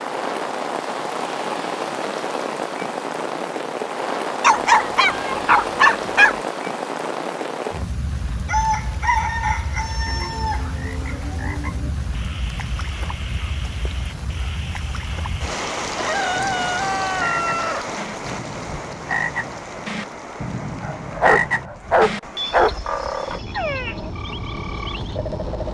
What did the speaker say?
(no speech)